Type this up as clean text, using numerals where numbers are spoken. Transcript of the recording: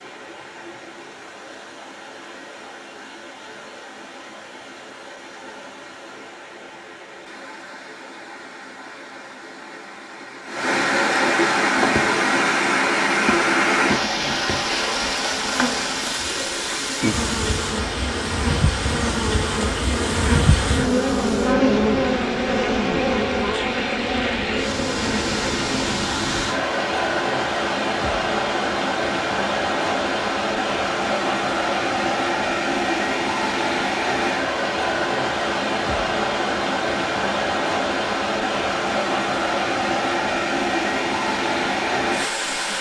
(no speech)